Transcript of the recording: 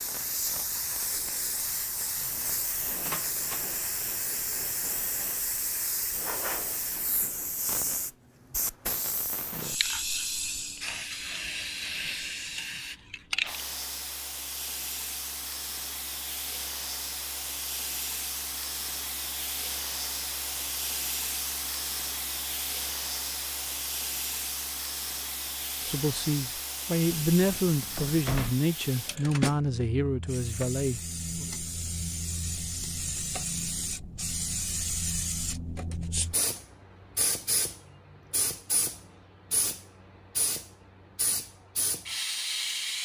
C. By a benevolent provision of nature, no man is a hero to his valet.